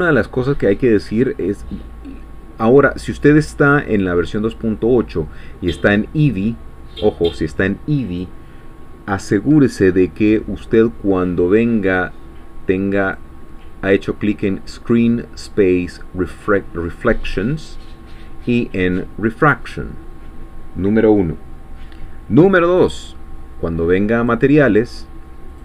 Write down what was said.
Una de las cosas que hay que decir es, ahora, si usted está en la versión 2.8 y está en Eevee, ojo, si está en Eevee, asegúrese de que usted cuando venga ha hecho clic en Screen Space Reflections y en Refraction. Número 1. Número 2. Cuando venga a materiales,